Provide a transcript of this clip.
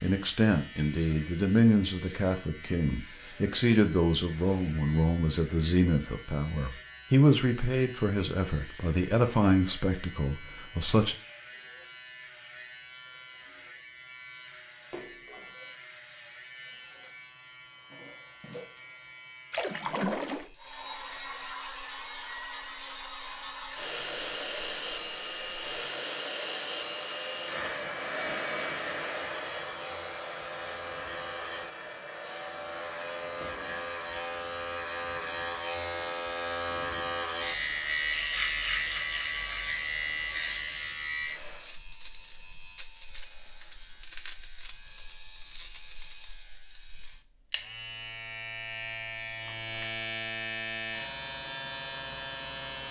In extent, indeed, the dominions of the Catholic king exceeded those of Rome when Rome was at the zenith of power. He was repaid for his effort by the edifying spectacle of such